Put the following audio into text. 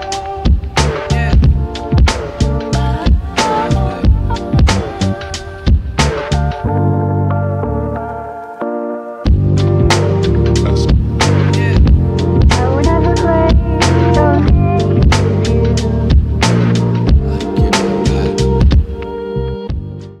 (no speech)